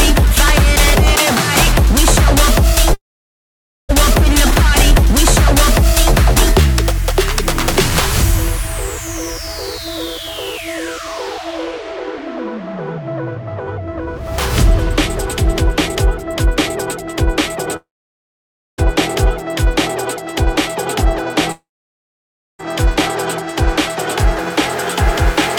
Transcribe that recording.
(no speech)